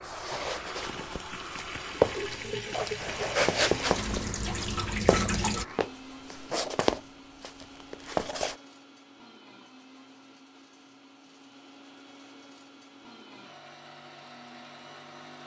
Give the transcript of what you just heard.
(no speech)